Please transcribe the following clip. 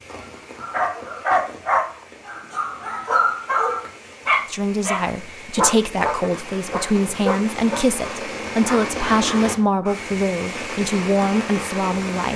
Picturing desire to take that cold face between his hands and kiss it until its passionless marble grew into warm and throbbing life.